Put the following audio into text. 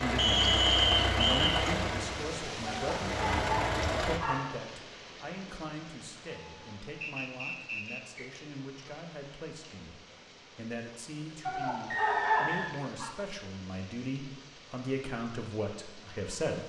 I incline to stay and take my lot in that station in which God had placed me, and that it seemed to be made more especially my duty on the account of what I have said.